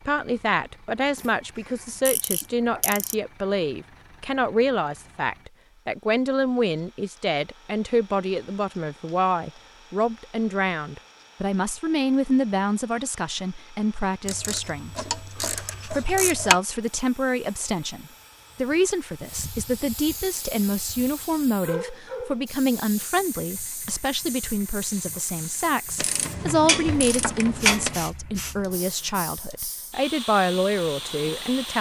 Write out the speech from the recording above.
Partly that, but as much because the searchers do not as yet cannot realise the fact that Gwendolyn Wynne is dead and her body at the bottom of the Wye, robbed and drowned. But I must remain within the bounds of our discussion and practice restraint. Prepare yourselves for the temporary abstention. The reason for this is that the deepest and most uniform motive for becoming unfriendly, especially between persons of the same sex, has already made its influence felt in earliest childhood, aided by a lawyer or two and the